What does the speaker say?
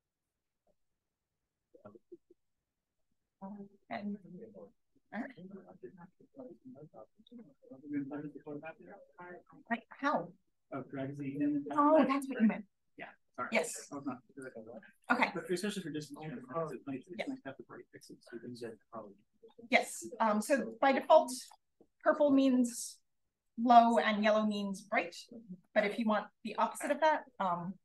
Like how? Oh, that's what you meant. Yeah. Sorry. Yes. Okay. But especially for distance transfer, it might have to break fixes. Yes. So by default, purple means low and yellow means bright. But if you want the opposite of that,